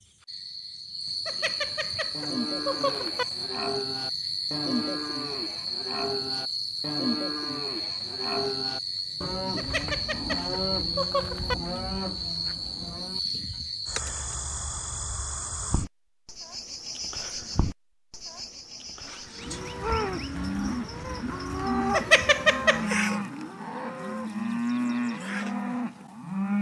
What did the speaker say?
(no speech)